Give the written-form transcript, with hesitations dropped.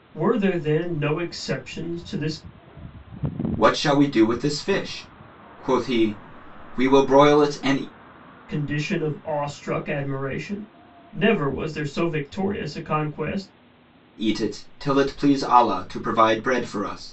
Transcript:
Were there then no exceptions to this? What shall we do with this fish? Quoth he, we will broil it and eat. Condition of awestruck admiration. Never was there so victorious a conquest. Eat it, till it please Allah to provide bread for us.